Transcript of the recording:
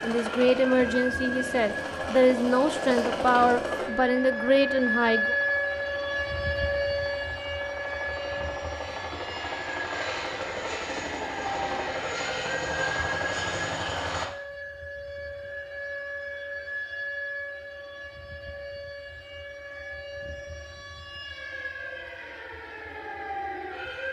In this great emergency, he said, there is no strength or power but in the great and high God.